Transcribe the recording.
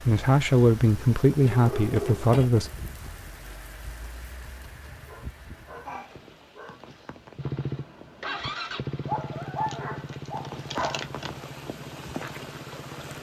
Natasha would have been completely happy if the thought of this